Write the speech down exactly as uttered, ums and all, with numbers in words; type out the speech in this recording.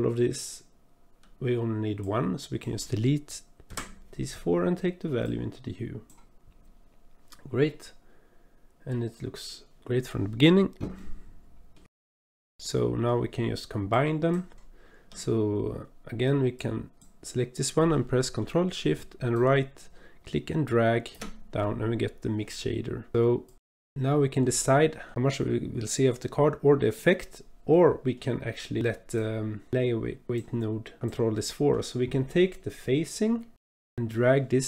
of this, we only need one, so we can just delete these four and take the value into the hue. Great. And it looks great from the beginning. So now we can just combine them. So again, we can select this one and press Control Shift and right click and drag down, and we get the mix shader. So now we can decide how much we will see of the card or the effect, or we can actually let the um, layer weight node control this for us. So we can take the facing and drag this